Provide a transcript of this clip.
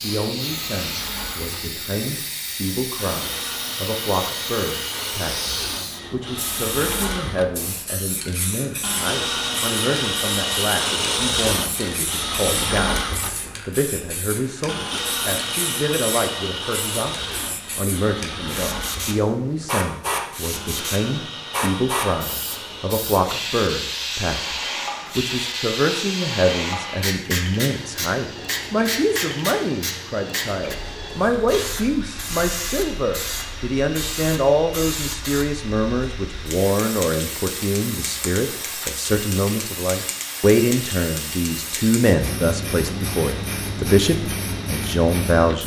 The only sense was the tiny, feeble cry of a flock of birds, pets, which was traversing the heavens at an immense height. On emerging from that black with a deformed thing which is called doubt, the bishop had heard his soul, as too vivid a light would have hurt his eyes. On emerging from the dark, the only sound was the tiny, feeble cry of a flock of birds, pets, which was traversing the heavens at an immense height. "My piece of money!" cried the child. "My white piece! My silver!" Did he understand all those mysterious murmurs which warn or importune the spirit at certain moments of life? Weighed in turn, these two men thus placed before him, the bishop and Jean Valjean.